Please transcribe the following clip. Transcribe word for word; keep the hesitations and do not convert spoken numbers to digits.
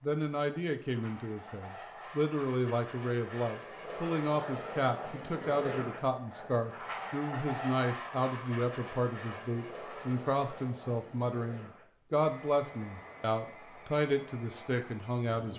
Then an idea came into his head, literally like a ray of light. Pulling off his cap, he took out of it a cotton scarf, drew his knife out of the upper part of his boot, and crossed himself, muttering, "God bless me," out, tied it to the stick, and hung out his